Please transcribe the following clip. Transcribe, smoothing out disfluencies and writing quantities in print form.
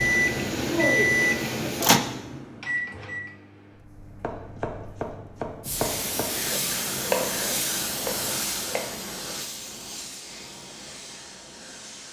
(no speech)